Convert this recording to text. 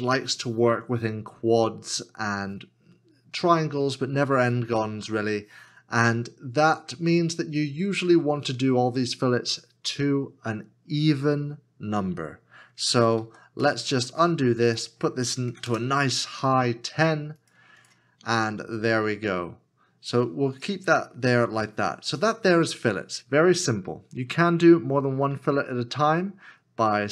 likes to work within quads and triangles, but never endgons really. And that means that you usually want to do all these fillets to an even number. So let's just undo this, put this into a nice high 10, and there we go. So we'll keep that there like that. So that there is fillets. Very simple. You can do more than one fillet at a time by